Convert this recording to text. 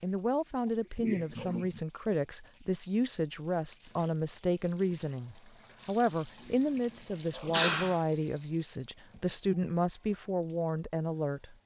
In the well-founded opinion of some recent critics, this usage rests on a mistaken reasoning. However, in the midst of this wide variety of usage, the student must be forewarned and alert.